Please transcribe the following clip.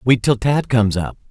Wait till Tad comes up.